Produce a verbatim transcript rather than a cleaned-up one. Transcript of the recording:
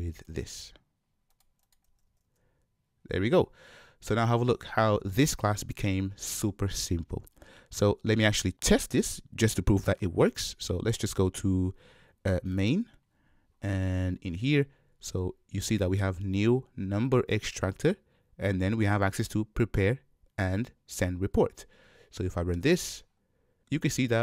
with this. There we go. So now have a look how this class became super simple. So let me actually test this just to prove that it works. So let's just go to uh, main, and in here, so you see that we have new number extractor, and then we have access to prepare and send report. So if I run this, you can see that